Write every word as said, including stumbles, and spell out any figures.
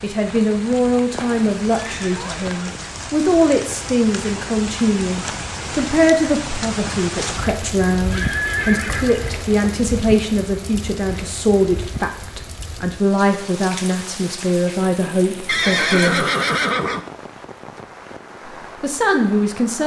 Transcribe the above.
It had been a royal time of luxury to him, with all its stings and contumely, compared to the poverty that crept round and clipped the anticipation of the future down to sordid fact and life without an atmosphere of either hope or fear. The son, who was concerned